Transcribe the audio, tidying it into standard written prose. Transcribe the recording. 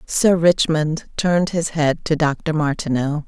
Sir Richmond turned his head to Dr. Martineau.